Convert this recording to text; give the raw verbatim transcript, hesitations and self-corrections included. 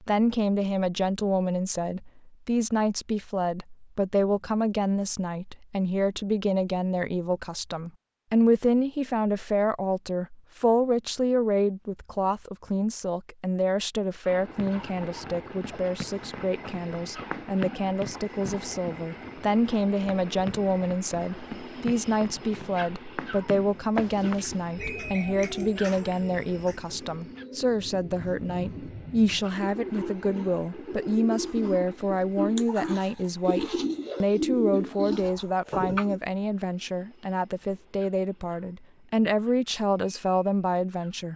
Then came to him a gentlewoman and said: These knights be fled, but they will come again this night, and here to begin again their evil custom. And within he found a fair altar, full richly arrayed with cloth of clean silk, and there stood a fair clean candlestick which bare six great candles, and the candlestick was of silver. Then came to him a gentlewoman and said: These knights be fled, but they will come again this night, and here to begin again their evil custom. Sir, said the hurt knight, ye shall have it with a good will, but ye must beware, for I warn you that night is white. They two rode four days without finding of any adventure, and at the fifth day they departed, and everych held as fell them by adventure.